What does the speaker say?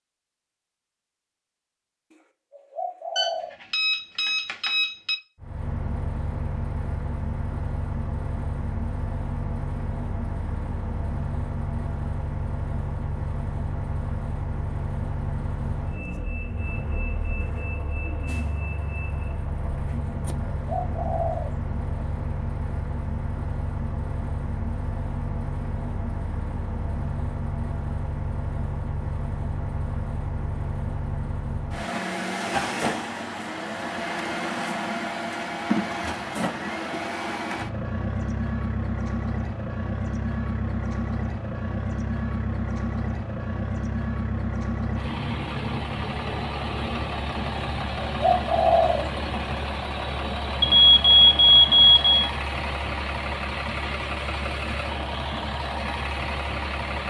(no speech)